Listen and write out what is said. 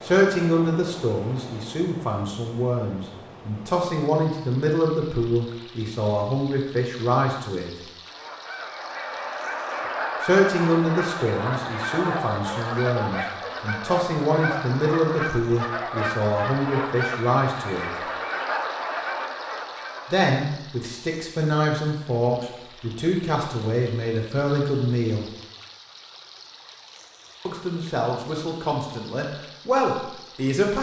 Searching under the stones, he soon found some worms, and tossing one into the middle of the pool, he saw a hungry fish rise to it. Searching under the stones, he soon found some worms, and tossing one into the middle of the pool, he saw a hungry fish rise to it. Then, with sticks for knives and forks, the two castaways made a fairly good meal. Amongst themselves whistled constantly, "Well, here's a